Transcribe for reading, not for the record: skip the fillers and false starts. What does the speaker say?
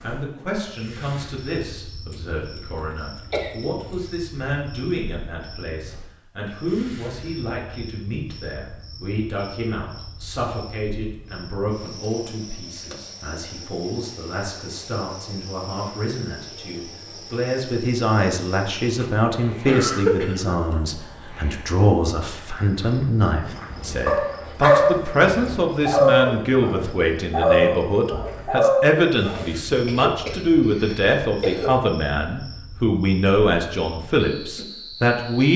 "And the question comes to this," observed the coroner: "what was this man doing at that place, and whom was he likely to meet there?" "We dug him out, suffocated and broken all to pieces. As he falls, the Lascar starts into a half risen attitude, glares with his eyes, lashes about him fiercely with his arms, and draws a phantom knife," he said. "But the presence of this man Gilverthwaite in the neighbourhood has evidently so much to do with the death of the other man, whom we know as John Phillips, that we